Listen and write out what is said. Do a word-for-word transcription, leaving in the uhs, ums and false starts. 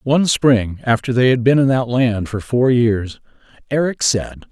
One spring, after they had been in that land for four years, Eric said,